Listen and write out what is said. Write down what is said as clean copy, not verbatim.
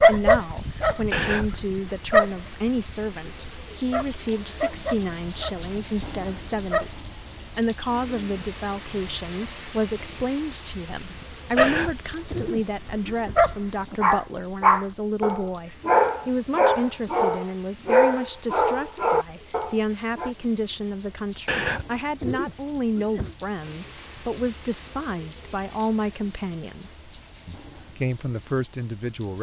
And now, when it came to the turn of any servant, he received 69 shillings instead of 70, and the cause of the defalcation was explained to him. I remembered constantly that address from Dr. Butler when I was a little boy. He was much interested in and was very much distressed by the unhappy condition of the country. I had not only no friends, but was despised by all my companions. Came from the first individual